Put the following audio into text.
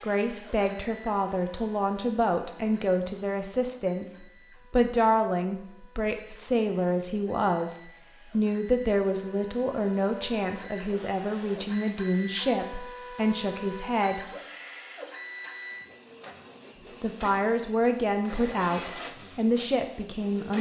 Grace begged her father to launch a boat and go to their assistance, but Darling, brave sailor as he was, knew that there was little or no chance of his ever reaching the doomed ship, and shook his head. The fires were again put out, and the ship became